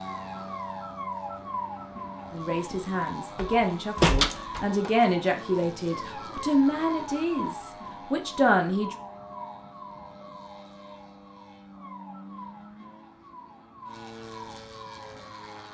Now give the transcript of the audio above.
He raised his hands, again chuckled, and again ejaculated, "What a man it is!" Which done, he